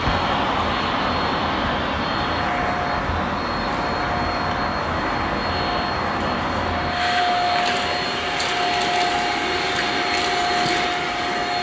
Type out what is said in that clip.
(no speech)